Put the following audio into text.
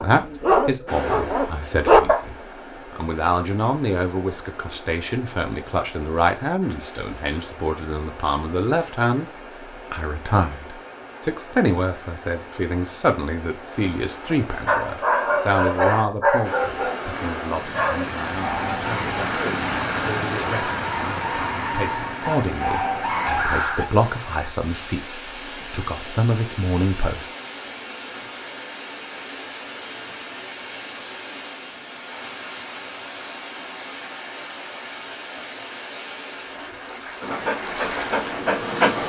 That is all, I said faintly. And with Algernon, the over-whisker crustacean, firmly clutched in the right hand, and Stonehenge supported in the palm of the left hand, I retired. 6 pennyworth, I said, feeling suddenly that Celia's 3 pennyworth sounded rather paltry. Picking the lobster and accordingly, I placed the block of ice on the seat, took off some of its morning post.